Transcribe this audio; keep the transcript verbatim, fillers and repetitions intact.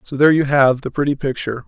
So there you have the pretty picture